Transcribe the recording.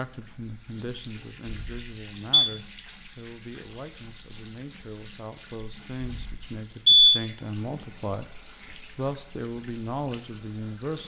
Extracted from the conditions of individual matter, there will be a likeness of the nature without those things which make it distinct and multiply. Thus there will be knowledge of the universal